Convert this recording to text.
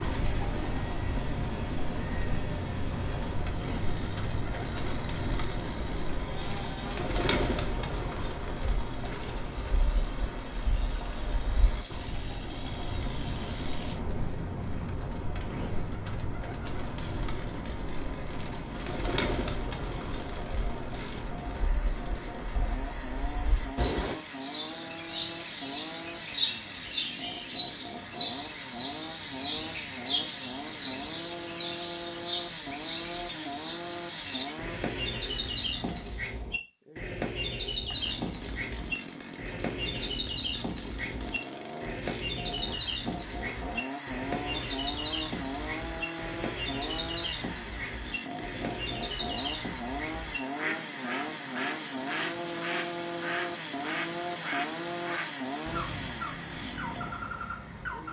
(no speech)